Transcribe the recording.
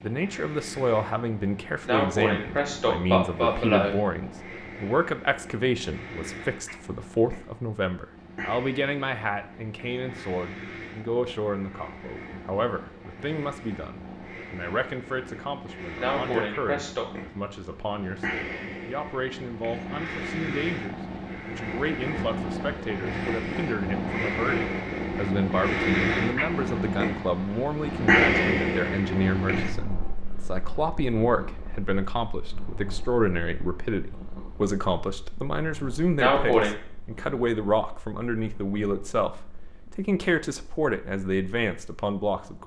The nature of the soil having been carefully examined by means of repeated borings, the work of excavation was fixed for the 4th of November. I'll be getting my hat and cane and sword and go ashore in the cockboat. However, the thing must be done, and I reckon for its accomplishment upon your courage as much as upon your skill. The operation involved unforeseen dangers, which a great influx of spectators would have hindered him from averting. President Barbicane and the members of the gun club warmly congratulated their engineer Murchison. Cyclopean work had been accomplished with extraordinary rapidity. Was accomplished, the miners resumed their pace and cut away the rock from underneath the wheel itself, taking care to support it as they advanced upon blocks of